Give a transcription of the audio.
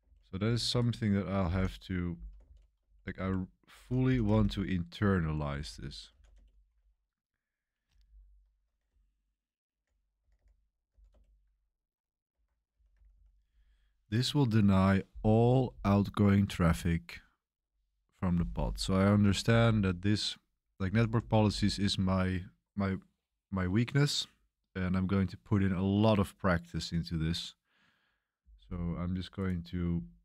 So that is something that I'll have to, like, I fully want to internalize this. This will deny all outgoing traffic from the pod. So I understand that this, like, network policies is my weakness, and I'm going to put in a lot of practice into this. So I'm just going to